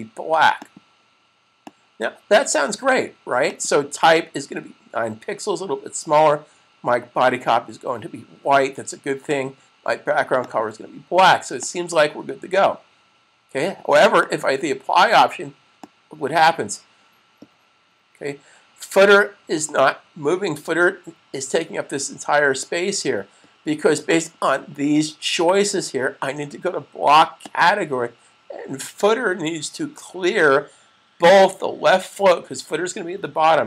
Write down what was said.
black. Now, that sounds great, right? So type is going to be 9 pixels, a little bit smaller. My body copy is going to be white. That's a good thing. My background color is going to be black. So it seems like we're good to go. Okay. However, if I hit the apply option, look what happens. Okay. Footer is not moving. Footer is taking up this entire space here because based on these choices here, I need to go to block category, and footer needs to clear both the left float because footer is going to be at the bottom